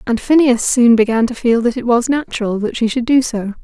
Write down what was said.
and Phineas soon began to feel that it was natural that she should do so.